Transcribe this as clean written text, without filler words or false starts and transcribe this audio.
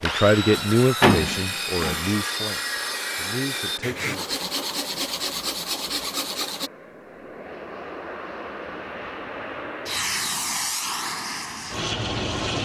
They try to get new information or a new slant. The news that takes them.